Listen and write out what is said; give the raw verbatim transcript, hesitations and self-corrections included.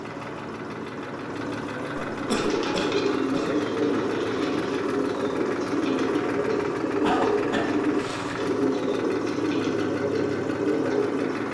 (no speech)